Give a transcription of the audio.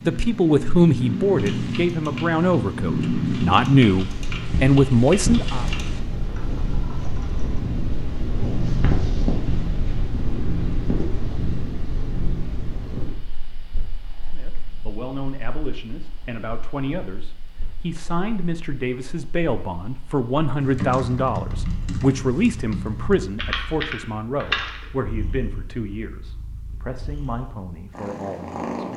The people with whom he boarded gave him a brown overcoat, not new, and with moistened eyes. A well-known abolitionist, and about 20 others, he signed Mr. Davis's bail bond for $100,000, which released him from prison at Fortress Monroe, where he had been for 2 years. Pressing my pony for all.